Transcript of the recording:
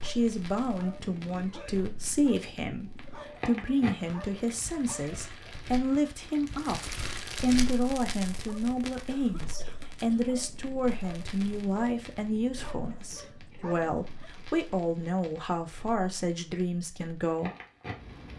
she is bound to want to save him, to bring him to his senses and lift him up and draw him to nobler aims and restore him to new life and usefulness. Well, we all know how far such dreams can go.